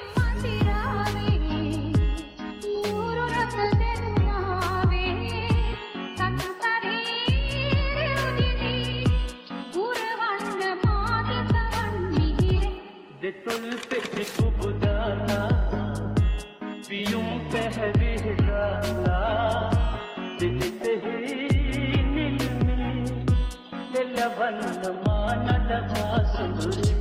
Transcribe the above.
(no speech)